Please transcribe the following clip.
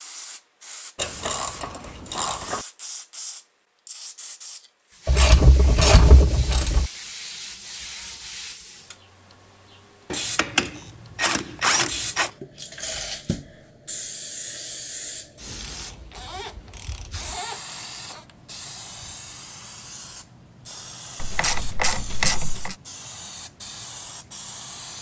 (no speech)